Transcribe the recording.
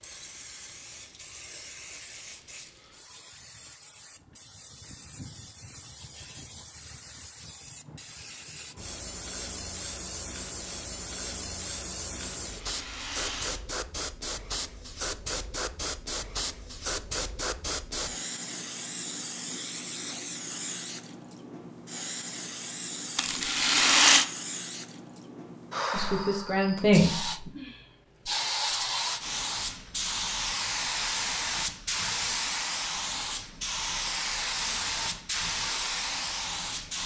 With this grand thing.